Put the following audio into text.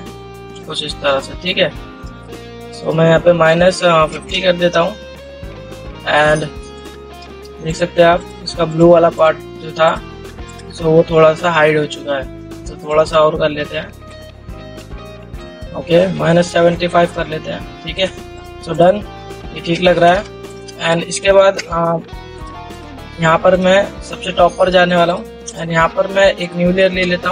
कुछ इस तरह से, ठीक है। सो मैं यहाँ पे -50 कर देता हूँ एंड देख सकते हैं आप इसका ब्लू वाला पार्ट जो था सो वो थोड़ा सा हाइड हो चुका है, तो थोड़ा सा और कर लेते हैं। ओके, -75 कर लेते हैं, ठीक है। सो डन, ये ठीक लग रहा है। एंड इसके बाद यहाँ पर मैं सबसे टॉप पर जाने वाला हूँ एंड यहाँ पर मैं एक न्यू लेयर ले लेता हूँ।